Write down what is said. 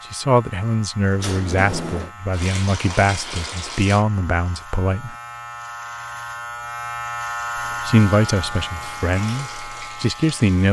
She saw that Helen's nerves were exasperated by the unlucky bass business beyond the bounds of politeness. She invites our special friend. She scarcely knows